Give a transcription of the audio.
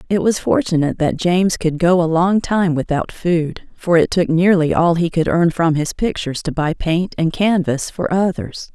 It was fortunate that James could go a long time without food, for it took nearly all he could earn from his pictures to buy paint and canvas for others.